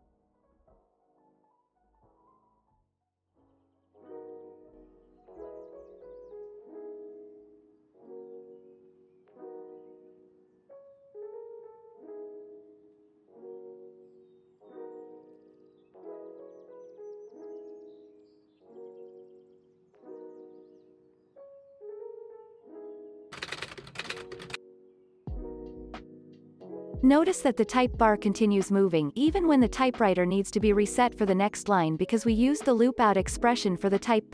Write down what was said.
Notice that the type bar continues moving even when the typewriter needs to be reset for the next line because we used the loop out expression for the type